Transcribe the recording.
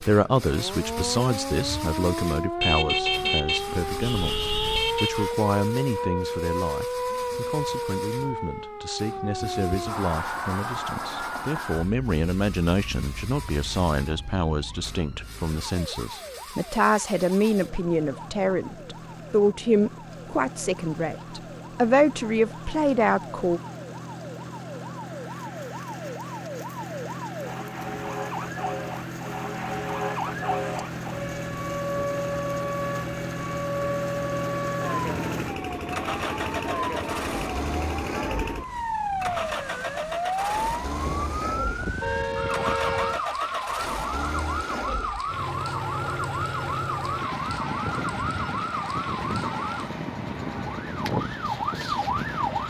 There are others which besides this have locomotive powers, as perfect animals, which require many things for their life, and consequently movement, to seek necessaries of life from a distance. Therefore, memory and imagination should not be assigned as powers distinct from the senses. Matthias had a mean opinion of Tarrant, thought him quite second-rate, a votary of played-out cork.